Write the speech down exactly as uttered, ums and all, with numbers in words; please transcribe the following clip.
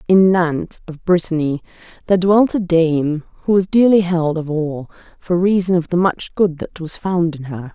In Nantes of Brittany there dwelt a dame, who was dearly held of all, for reason of the much good that was found in her.